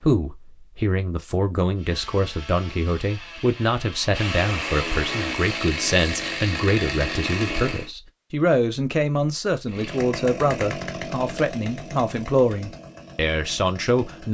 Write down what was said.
who, hearing the foregoing discourse of Don Quixote, would not have set him down for a person of great good sense and greater rectitude of purpose. She rose and came uncertainly towards her brother, half threatening, half imploring. Sancho,